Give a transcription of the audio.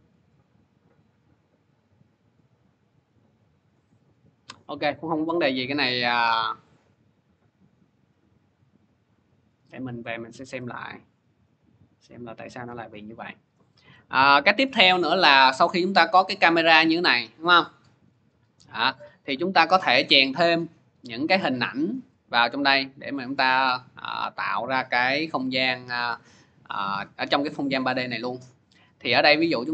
Ok, cũng không có vấn đề gì. Cái này để mình về mình sẽ xem lại là tại sao nó lại bị như vậy. Cái tiếp theo nữa là sau khi chúng ta có cái camera như thế này, đúng không? Thì chúng ta có thể chèn thêm những cái hình ảnh vào trong đây để mà chúng ta tạo ra cái không gian ở trong cái không gian 3D này luôn. Thì ở đây ví dụ